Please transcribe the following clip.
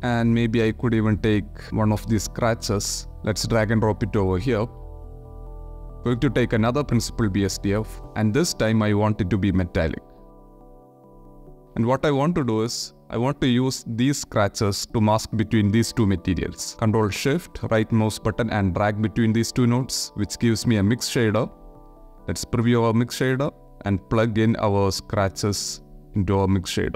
And maybe I could even take one of these scratches. Let's drag and drop it over here. Going to take another principal BSDF, and this time I want it to be metallic. And what I want to do is, I want to use these scratches to mask between these two materials. Ctrl Shift, right mouse button and drag between these two nodes, which gives me a mix shader. Let's preview our mix shader and plug in our scratches into our mix shader.